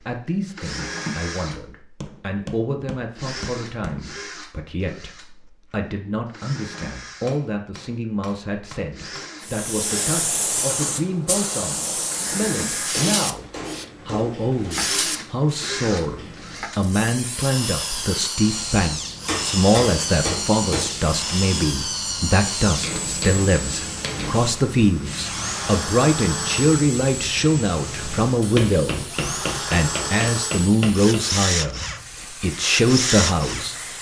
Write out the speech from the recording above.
At these things I wondered, and over them I thought for a time, but yet I did not understand all that the Singing Mouse had said. That was the touch of the green balsam. Smell it now! How old, how sore! A man climbed up the steep bank, small as that fog's dust may be. That dust still lives. Across the fields, a bright and cheery light shone out from a window, and as the moon rose higher, it showed the house